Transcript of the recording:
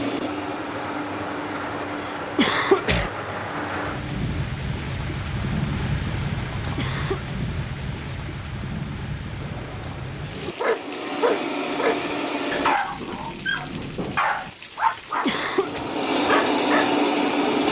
(no speech)